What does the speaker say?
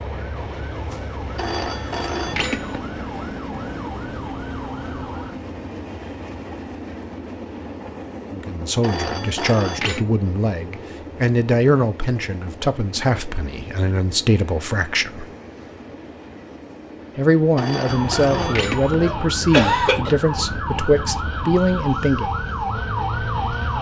Soldier discharged with a wooden leg, and a diurnal pension of 2 halfpenny and an unstatable fraction. Every one of himself will readily perceive the difference betwixt feeling and thinking.